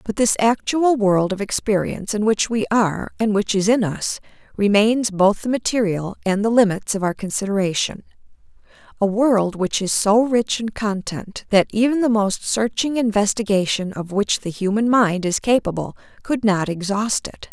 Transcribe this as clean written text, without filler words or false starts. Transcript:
But this actual world of experience in which we are and which is in us remains both the material and the limits of our consideration. A world which is so rich in content that even the most searching investigation of which the human mind is capable could not exhaust it.